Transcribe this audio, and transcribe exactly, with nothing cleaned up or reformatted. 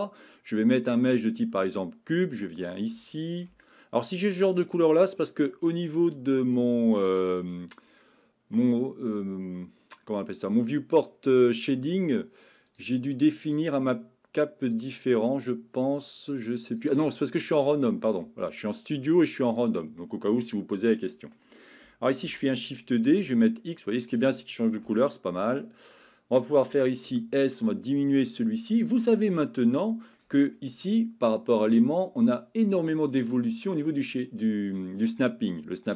Je vais mettre un mesh de type par exemple cube, je viens ici. Alors si j'ai ce genre de couleur là, c'est parce que au niveau de mon, euh, mon euh, comment on appelle ça, mon viewport shading, j'ai dû définir un cap différent, je pense, je sais plus. Ah non, c'est parce que je suis en random, pardon. Voilà, je suis en studio et je suis en random. Donc au cas où si vous posez la question. Alors ici je fais un Shift D, je vais mettre X. Vous voyez, ce qui est bien, c'est qu'il change de couleur, c'est pas mal. On va pouvoir faire ici S, on va diminuer celui-ci. Vous savez maintenant que ici, par rapport à l'aimant, on a énormément d'évolution au niveau du, du, du snapping. Le snapping